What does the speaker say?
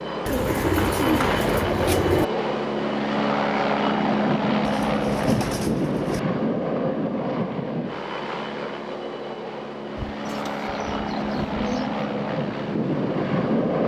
(no speech)